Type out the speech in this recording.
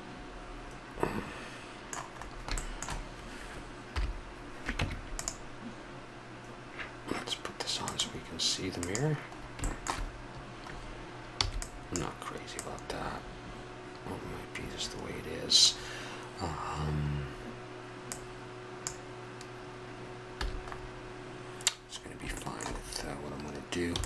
Let's put this on so we can see the mirror. I'm not crazy about that. Well, it might be just the way it is. It's going to be fine with what I'm going to do.